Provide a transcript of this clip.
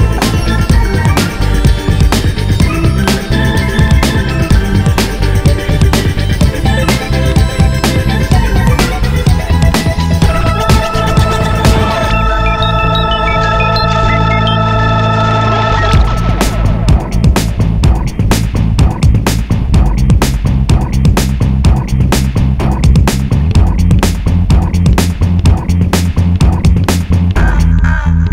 (no speech)